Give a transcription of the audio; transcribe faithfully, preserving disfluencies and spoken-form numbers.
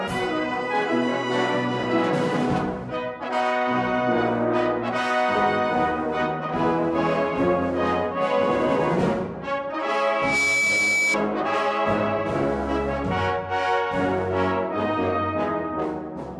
(no speech)